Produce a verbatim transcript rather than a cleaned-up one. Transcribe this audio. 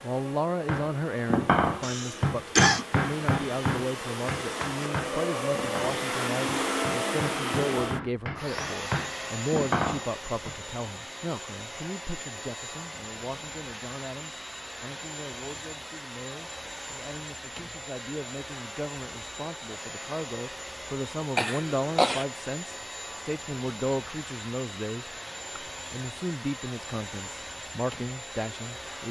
While Lara is on her errand to find Mister Butler, he may not be out of the way to remark that she knew quite as much as Washington Magic and Senator Dilworthy gave her credit for, and more than she thought proper to tell her. Now, Claire, can you picture Jefferson, or Washington, or John Adams ranking their wardrobes through the mail, and adding the fictitious idea of making the government responsible for the cargo for the sum of one dollar and five cents? Statesmen were dull creatures in those days, and were soon deep in its contents, marking, dashing,